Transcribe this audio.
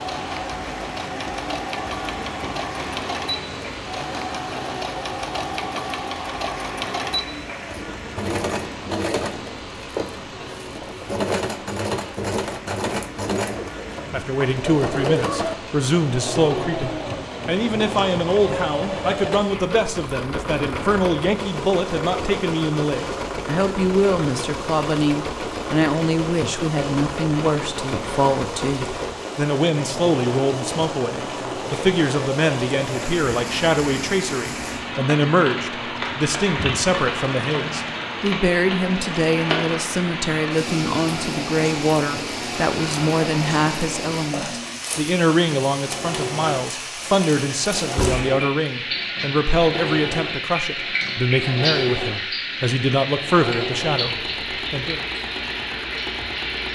After waiting 2 or 3 minutes, resumed his slow creeping. And even if I am an old hound, I could run with the best of them if that infernal Yankee bullet had not taken me in the leg. I hope you will, Mr. Clawbunny, and I only wish we had nothing worse to look forward to. Then a wind slowly rolled the smoke away. The figures of the men began to appear like shadowy tracery, and then emerged, distinct and separate from the hills. We buried him today in the little cemetery looking onto the gray water. That was more than half his element. The inner ring along its front of miles thundered incessantly on the outer ring, and repelled every attempt to crush it, been making merry with him, as he did not look further at the shadow, and did.